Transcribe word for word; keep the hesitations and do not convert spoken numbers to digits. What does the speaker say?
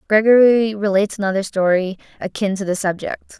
Gregory relates another story akin to the subject.